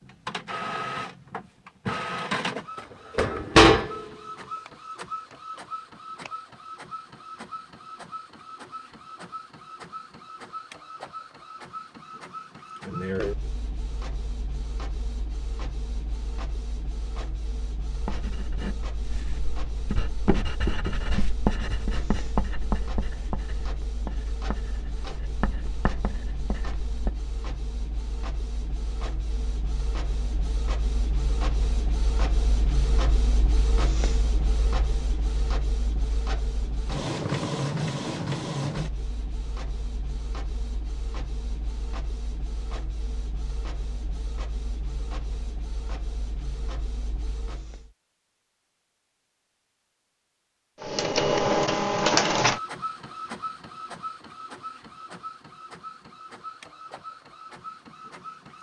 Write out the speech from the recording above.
And there.